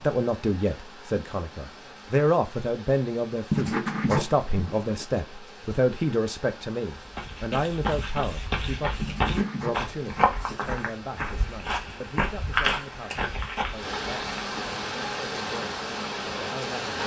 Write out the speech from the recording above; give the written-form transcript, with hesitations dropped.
"That will not do yet," said Connachar. "They are off without bending of their foot, or stopping of their step, without heed or respect to me, and I am without power to keep up to them, or opportunity to turn them back this night. But he that was out in the castle, I will